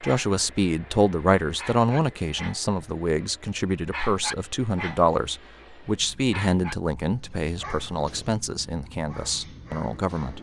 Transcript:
Joshua Speed told the writers that on one occasion some of the Whigs contributed a purse of $200, which Speed handed to Lincoln to pay his personal expenses in the canvass. General government.